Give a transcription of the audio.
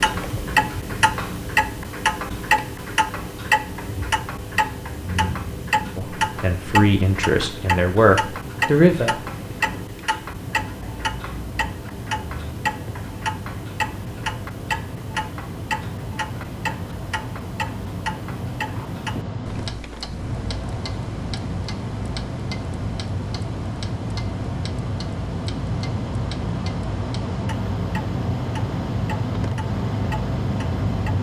and free interest in their work. The river.